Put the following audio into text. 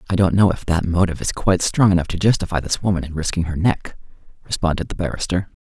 "I don't know if that motive is quite strong enough to justify this woman in risking her neck," responded the barrister.